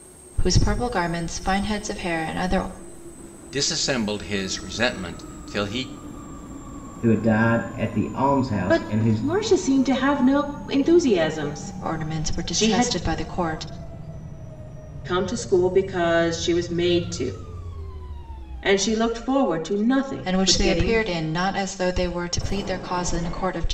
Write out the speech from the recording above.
whose purple garments, fine heads of hair, and other disassembled his resentment till he who had died at the almshouse, but and whose Marcia seemed to have no enthusiasms. Ornaments were distrusted by the court. Come to school because she was made to, and she looked forward to nothing. And which they appeared in, not as though they were to plead their cause in a court of